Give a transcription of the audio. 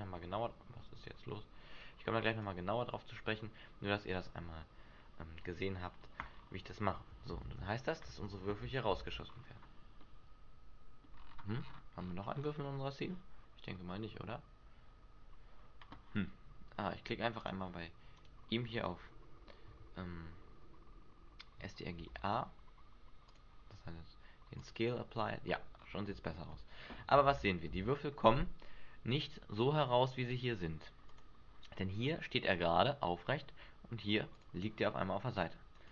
Mal genauer, was ist jetzt los? Ich komme da gleich nochmal genauer drauf zu sprechen, nur dass ihr das einmal gesehen habt, wie ich das mache. So, und dann heißt das, dass unsere Würfel hier rausgeschossen werden. Haben wir noch einen Würfel in unserer Scene? Ich denke mal nicht, oder? Ich klicke einfach einmal bei ihm hier auf STRG-A. Das heißt jetzt den Scale Apply. Ja, schon sieht es besser aus. Aber was sehen wir? Die Würfel kommen nicht so heraus, wie sie hier sind. Denn hier steht er gerade aufrecht und hier liegt er auf einmal auf der Seite.